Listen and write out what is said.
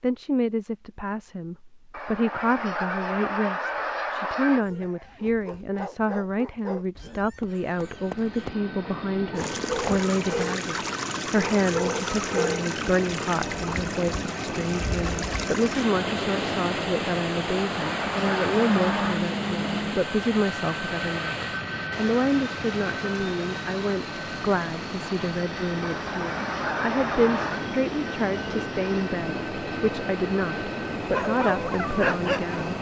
Then she made as if to pass him, but he caught her by her right wrist. She turned on him with fury, and I saw her right hand reach stealthily out over the table behind her, where lay the dagger. Her hand in particular was burning hot, and her voice was strangely. But Mrs. Montresor saw to it that I obeyed her, and I went no more to her right hand, but busied myself with other matters. And though I understood not the meaning, I went glad to see the red room once more. I had been straitly charged to stay in bed, which I did not, but got up and put on a gown.